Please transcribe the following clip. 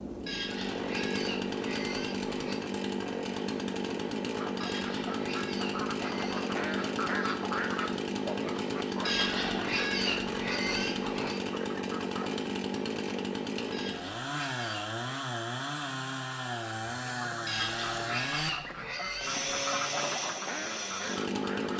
(no speech)